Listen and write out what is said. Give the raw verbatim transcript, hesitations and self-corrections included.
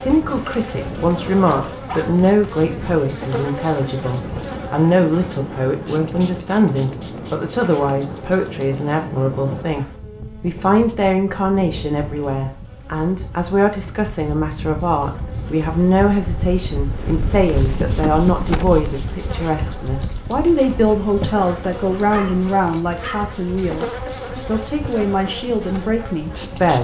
cynical critic once remarked that no great poet was intelligible, and no little poet worth understanding, but that otherwise poetry is an admirable thing. We find their incarnation everywhere, and as we are discussing a matter of art, we have no hesitation in saying that they are not devoid of picturesqueness. Why do they build hotels that go round and round like carts and wheels? They'll take away my shield and break me. Bed.